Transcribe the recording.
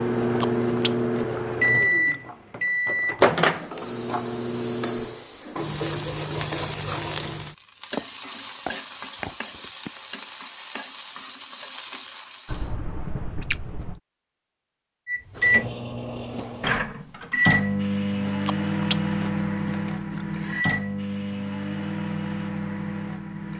(no speech)